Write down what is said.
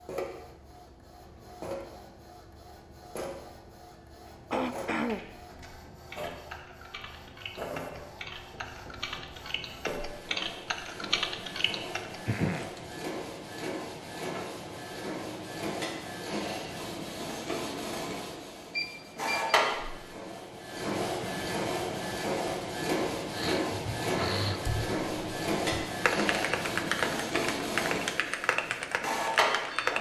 (no speech)